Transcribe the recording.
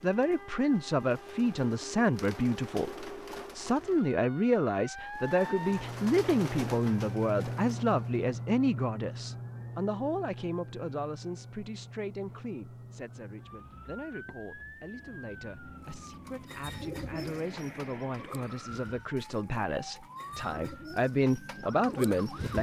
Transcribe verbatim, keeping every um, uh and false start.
The very prints of our feet on the sand were beautiful. Suddenly I realized that there could be living people in the world as lovely as any goddess. On the whole, I came up to adolescence pretty straight and clean, said Sir Richmond. Then I recalled, a little later, a secret abject adoration for the white goddesses of the Crystal Palace. Time. I've been about women like